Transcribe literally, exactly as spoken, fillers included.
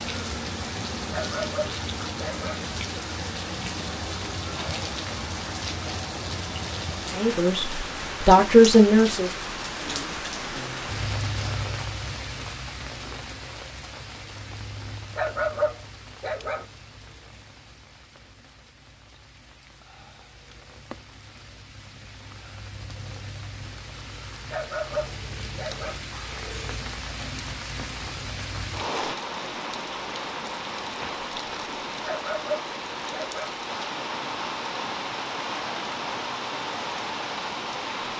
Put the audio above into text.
Neighbors, doctors and nurses.